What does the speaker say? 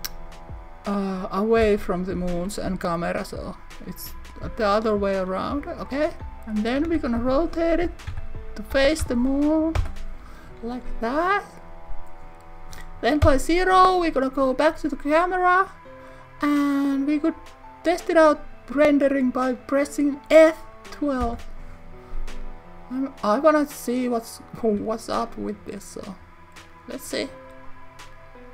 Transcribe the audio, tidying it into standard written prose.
away from the moons and camera, so it's the other way around. Okay, and then we're gonna rotate it to face the moon like that. Then by 0 we're gonna go back to the camera, and we could test it out rendering by pressing F12. I wanna see what's up with this, so let's see.